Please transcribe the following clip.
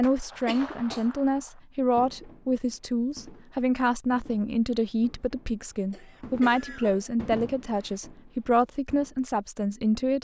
And with strength and gentleness he wrought with his tools, having cast nothing into the heat but the pigskin. With mighty blows and delicate touches he brought thickness and substance into it,